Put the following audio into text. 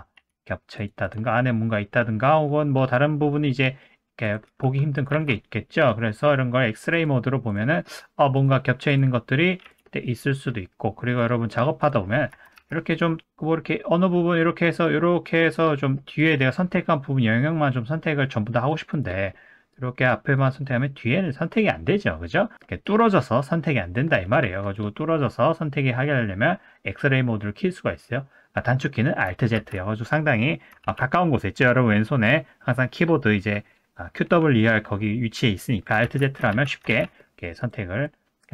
겹쳐 있다든가 안에 뭔가 있다든가 혹은 뭐 다른 부분이 이제 이렇게 보기 힘든 그런 게 있겠죠. 그래서 이런 걸 엑스레이 모드로 보면은 뭔가 겹쳐 있는 것들이 있을 수도 있고, 그리고 여러분 작업하다 보면 이렇게 좀 뭐 이렇게 어느 부분 이렇게 해서 좀 뒤에 내가 선택한 부분 영역만 좀 선택을 전부 다 하고 싶은데 이렇게 앞에만 선택하면 뒤에는 선택이 안 되죠. 그죠? 이렇게 뚫어져서 선택이 안 된다 이 말이에요. 가지고 뚫어져서 선택이 하게 하려면 엑스레이 모드를 킬 수가 있어요. 단축키는 Alt Z예요. 가지고 상당히 가까운 곳에 있죠. 여러분 왼손에 항상 키보드 이제 QWER 거기 위치에 있으니까 Alt Z라면 쉽게 이렇게 선택을